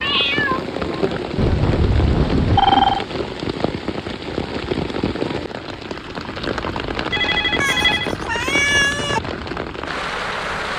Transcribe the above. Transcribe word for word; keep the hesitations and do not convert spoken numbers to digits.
(no speech)